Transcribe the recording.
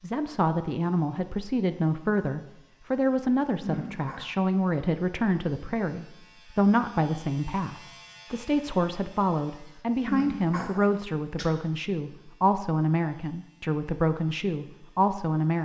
Zeb saw that the animal had proceeded no further, for there was another set of tracks showing where it had returned to the prairie, though not by the same path. The State's horse had followed, and behind him the roadster with the broken shoe, also an American.